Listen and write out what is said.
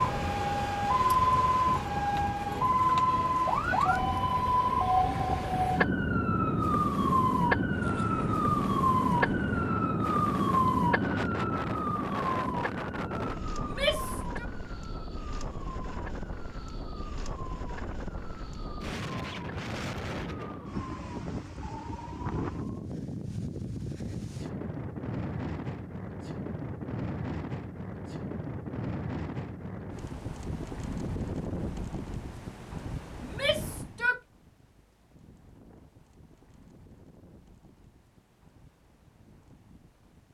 (no speech)